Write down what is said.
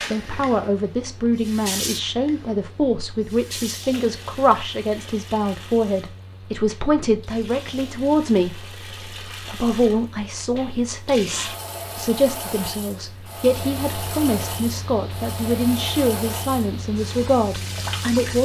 Their power over this brooding man is shown by the force with which his fingers crush against his bowed forehead. It was pointed directly towards me. Above all, I saw his face. Suggested themselves, yet he had promised Miss Scott that he would ensure his silence in this regard, and it was